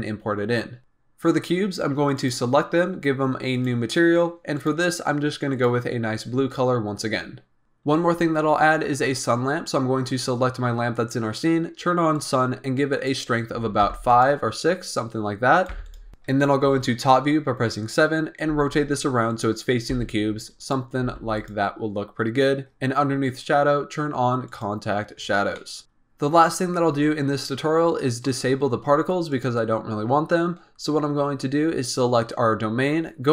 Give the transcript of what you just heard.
and import it in. For the cubes, I'm going to select them, give them a new material, and for this, I'm just going to go with a nice blue color once again. One more thing that I'll add is a sun lamp, so I'm going to select my lamp that's in our scene, turn on sun, and give it a strength of about 5 or 6, something like that. And then I'll go into top view by pressing 7 and rotate this around so it's facing the cubes. Something like that will look pretty good. And underneath shadow, turn on contact shadows. The last thing that I'll do in this tutorial is disable the particles because I don't really want them. So what I'm going to do is select our domain, go